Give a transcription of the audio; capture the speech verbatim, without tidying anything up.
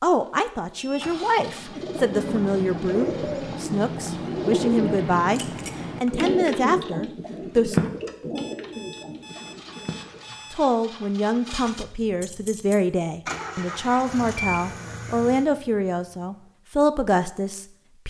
"Oh, I thought she was your wife," said the familiar brute, Snooks, wishing him goodbye. And ten minutes after, the told when young Pump appears to this very day, and the Charles Martel, Orlando Furioso, Philip Augustus,